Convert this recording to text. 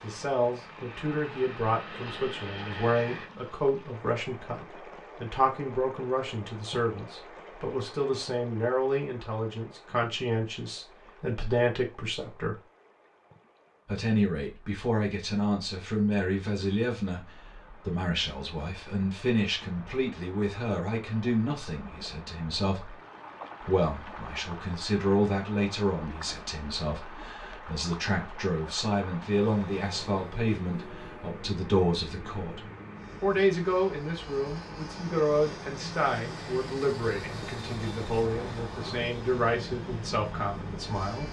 Lascelles, the tutor he had brought from Switzerland, was wearing a coat of Russian cut and talking broken Russian to the servants, but was still the same narrowly intelligent, conscientious, and pedantic preceptor. At any rate, before I get an answer from Mary Vasilievna, the Marechal's wife, and finish completely with her, I can do nothing, he said to himself. Well, I shall consider all that later on, he said to himself, as the trap drove silently along the asphalt pavement up to the doors of the court. 4 days ago, in this room, Witzengerode and Stein were deliberating, continued Napoleon with the same derisive and self-confident smile.